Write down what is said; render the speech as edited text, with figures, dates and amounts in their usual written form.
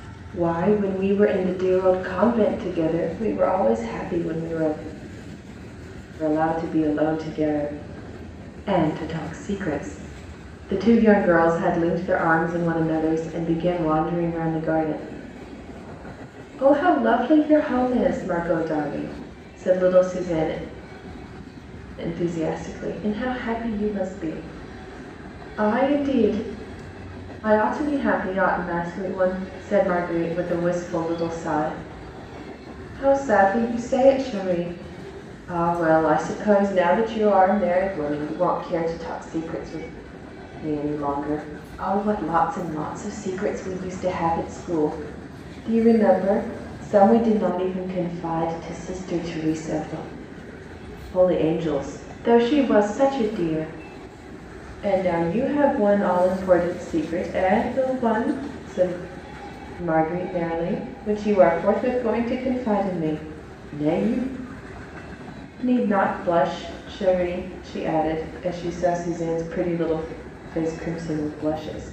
Why, when we were in the dear old convent together, we were always happy when we were allowed to be alone together and to talk secrets. The two young girls had linked their arms in one another's and began wandering around the garden. "Oh, how lovely your home is, Margot, darling," said little Suzanne enthusiastically, "and how happy you must be." "Aye, indeed. I ought to be happy, oughtn't I, sweet one?" said Marguerite with a wistful little sigh. "How sadly you say it, Cherie. Ah, well, I suppose now that you are a married woman, you won't care to talk secrets with me any longer. Oh, what lots and lots of secrets we used to have at school. Do you remember? Some we did not even confide to Sister Teresa of the Holy Angels, though she was such a dear. And now you have one all-important secret, and the one," said Marguerite merrily, "which you are forthwith going to confide in me. Nay, you need not blush, Cherie," she added, as she saw Suzanne's pretty little face crimson with blushes.